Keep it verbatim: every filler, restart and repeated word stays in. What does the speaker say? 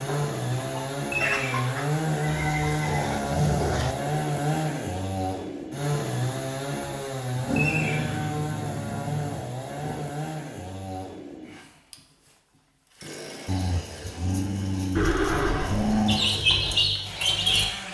(no speech)